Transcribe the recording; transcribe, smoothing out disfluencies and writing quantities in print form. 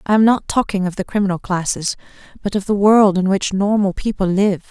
I am not talking of the criminal classes, but of the world in which normal people live.